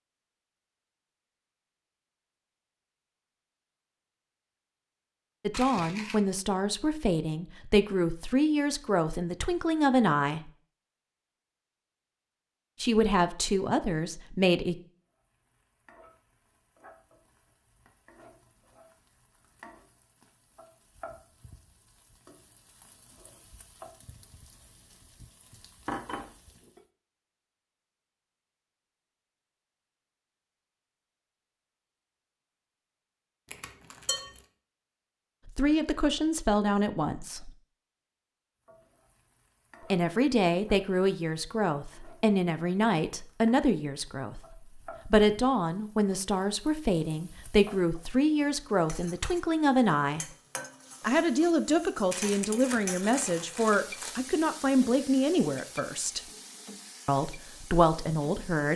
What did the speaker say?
At dawn, when the stars were fading, they grew 3 years' growth in the twinkling of an eye. She would have 2 others made Three of the cushions fell down at once. And every day they grew a year's growth, and in every night another year's growth. But at dawn, when the stars were fading, they grew 3 years' growth in the twinkling of an eye. I had a deal of difficulty in delivering your message, for I could not find Blakeney anywhere at first. Dwelt an old herd